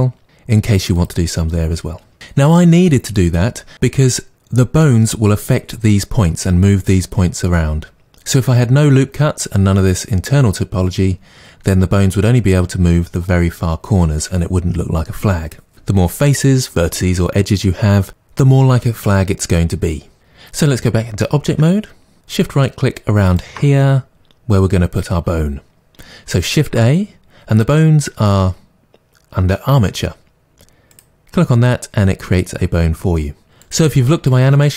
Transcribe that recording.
in case you want to do some there as well. Now I needed to do that because the bones will affect these points and move these points around. So if I had no loop cuts and none of this internal topology, then the bones would only be able to move the very far corners and it wouldn't look like a flag. The more faces, vertices or edges you have, the more like a flag it's going to be. So let's go back into object mode, shift right click around here where we're going to put our bone. So shift A, and the bones are under armature. Click on that and it creates a bone for you. So if you've looked at my animation